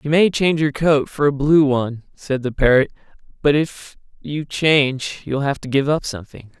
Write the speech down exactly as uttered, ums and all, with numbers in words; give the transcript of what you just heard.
"You may change your coat for a blue one," said the parrot, "but if you change, you'll have to give up something."